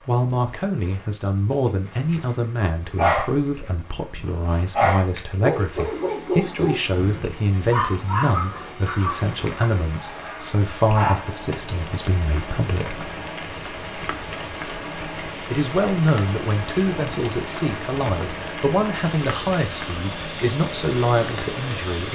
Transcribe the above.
while Marconi has done more than any other man to improve and popularize wireless telegraphy, history shows that he invented none of the essential elements so far as the system has been made public. It is well known that when two vessels at sea collide, the one having the higher speed is not so liable to injury